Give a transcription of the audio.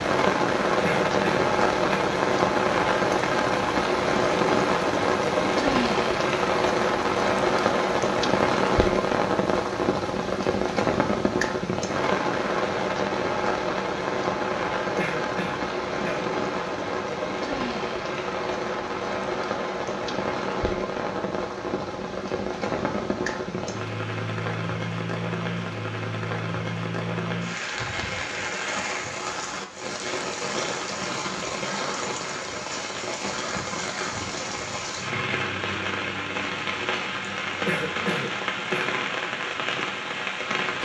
(no speech)